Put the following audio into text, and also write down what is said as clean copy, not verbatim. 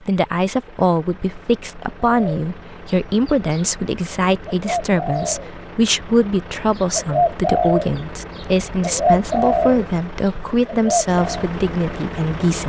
and the eyes of all would be fixed upon you, your imprudence would excite a disturbance which would be troublesome to the audience. It is indispensable for them to acquit themselves with dignity and decency.